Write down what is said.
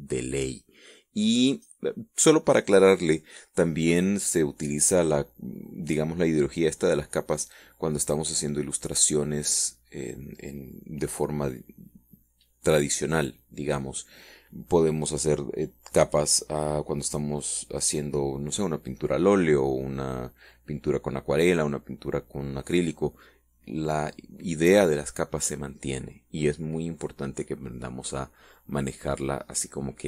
de ley. Y solo para aclararle, también se utiliza la ideología esta de las capas cuando estamos haciendo ilustraciones de forma tradicional, digamos. Podemos hacer capas cuando estamos haciendo, no sé, una pintura al óleo, una pintura con acuarela, una pintura con acrílico. La idea de las capas se mantiene y es muy importante que aprendamos a manejarla así como que